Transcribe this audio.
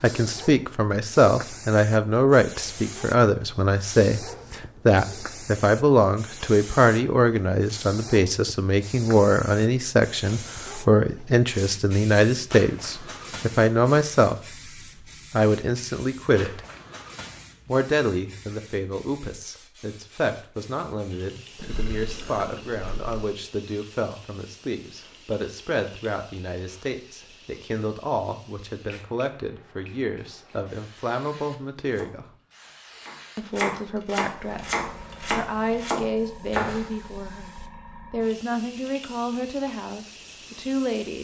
I can speak for myself, and I have no right to speak for others when I say that, if I belong to a party organized on the basis of making war on any section or interest in the United States, if I know myself, I would instantly quit it. More deadly than the fatal Upas, its effect was not limited to the mere spot of ground on which the dew fell from its leaves, but it spread throughout the United States. It kindled all which had been collected for years of inflammable material. The folds of her black dress. Her eyes gazed vaguely before her. There was nothing to recall her to the house. The two ladies